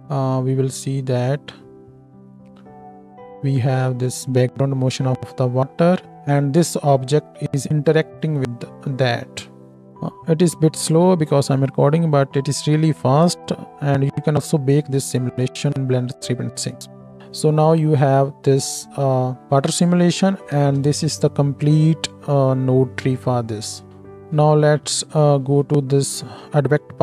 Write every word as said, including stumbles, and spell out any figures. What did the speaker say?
uh, we will see that we have this background motion of the water, and this object is interacting with that. Uh, it is a bit slow because I'm recording, but it is really fast, and you can also bake this simulation in Blender three point six. So now you have this uh, water simulation, and this is the complete uh, node tree for this. Now let's uh, go to this advect